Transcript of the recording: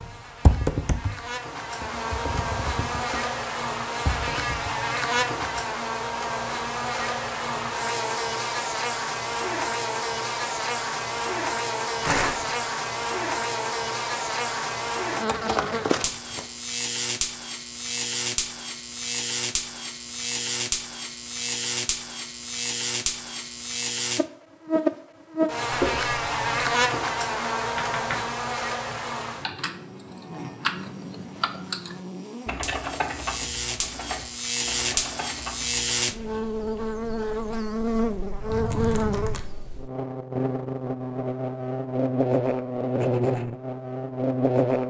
(no speech)